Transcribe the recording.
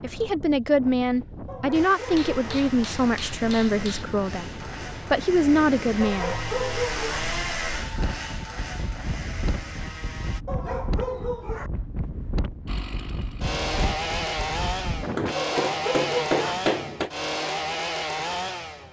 If he had been a good man, I do not think it would grieve me so much to remember his cruel death. But he was not a good man.